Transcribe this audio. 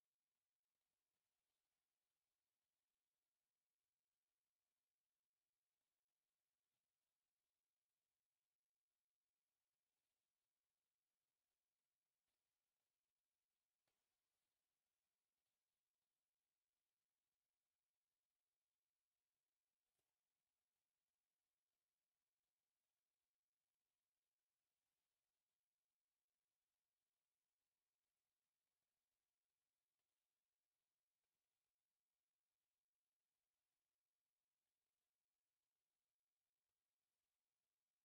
(no speech)